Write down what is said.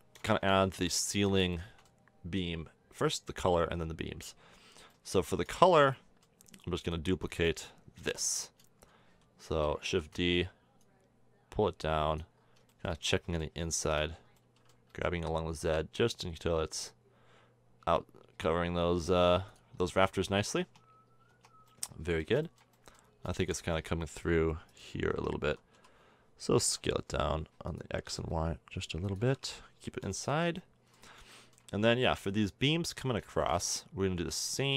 kind of add the ceiling beam. First the color and then the beams. So for the color, I'm just going to duplicate this. So Shift D, pull it down, kind of checking on the inside, grabbing along the Z just until it's out, covering those rafters nicely. Very good. I think it's kind of coming through here a little bit. So scale it down on the X and Y just a little bit. Keep it inside. And then, yeah, for these beams coming across, we're going to do the same